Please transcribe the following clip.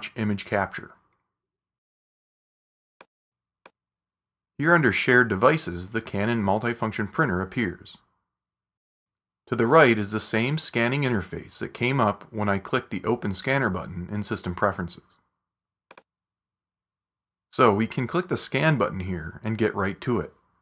image capture. Here under Shared Devices, the Canon Multifunction Printer appears. To the right is the same scanning interface that came up when I clicked the Open Scanner button in System Preferences. So we can click the Scan button here and get right to it.